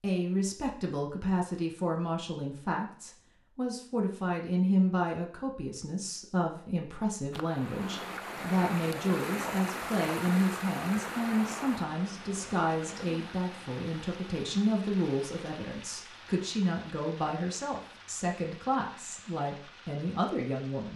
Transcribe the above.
A respectable capacity for marshalling facts was fortified in him by a copiousness of impressive language that made juries as play in his hands and sometimes disguised a doubtful interpretation of the rules of evidence. Could she not go by herself, second class, like any other young woman?